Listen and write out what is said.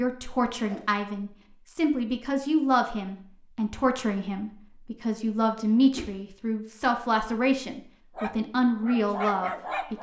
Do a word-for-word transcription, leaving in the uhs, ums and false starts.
You're torturing Ivan simply because you love him, and torturing him because you love Dmitri through self-laceration with an unreal love.